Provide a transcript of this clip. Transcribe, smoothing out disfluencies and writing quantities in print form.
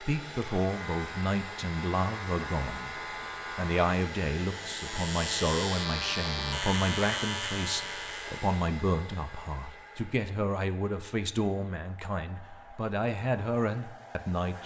Speak before both night and love are gone, and the eye of day looks upon my sorrow and my shame, upon my blackened face, upon my burnt up heart. To get her I would have faced all mankind, but I had her, and that night